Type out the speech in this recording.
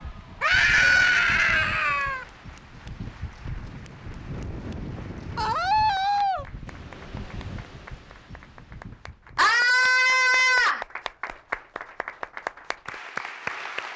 (no speech)